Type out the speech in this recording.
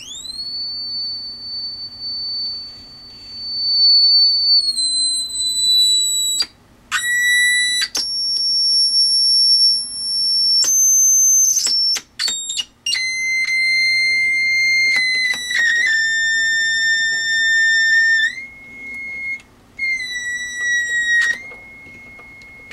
(no speech)